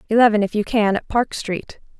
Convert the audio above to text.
11 if you can at Park Street.